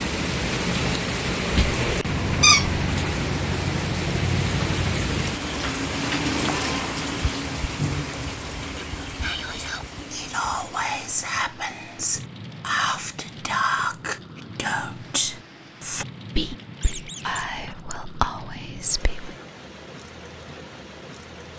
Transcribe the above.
It always happens after dark. Don't beep. I will always be with you.